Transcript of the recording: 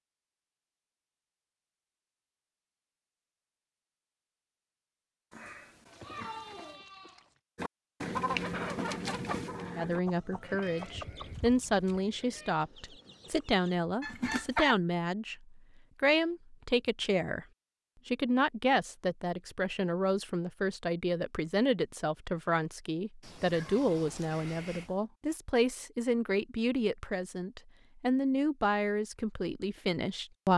Gathering up her courage. Then suddenly she stopped. "Sit down, Ella. Sit down, Madge. Graham, take a chair." She could not guess that expression arose from the first idea that presented itself to Vronsky, that a duel was now inevitable. "This place is in great beauty at present, and the new byre is completely finished."